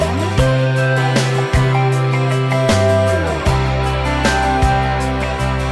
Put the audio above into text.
(no speech)